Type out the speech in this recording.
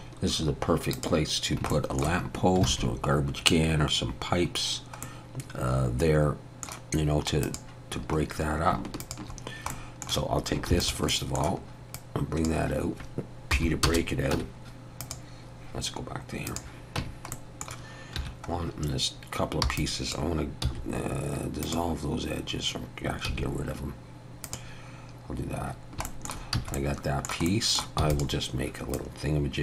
This is a perfect place to put a lamp post or a garbage can or some pipes there, you know, to break that up. So I'll take this first of all and bring that out. P to break it out. Let's go back to here. And there's a couple of pieces. I want to dissolve those edges, or actually get rid of them. I'll do that. I got that piece. I will just make a little thingamajig.